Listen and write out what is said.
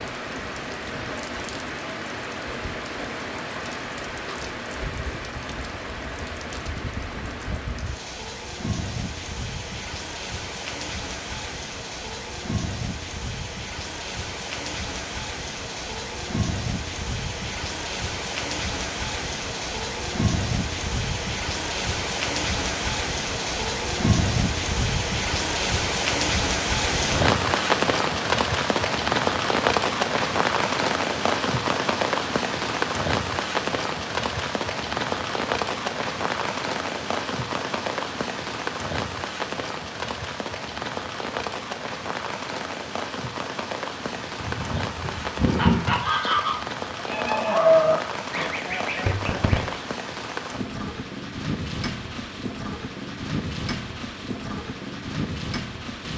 (no speech)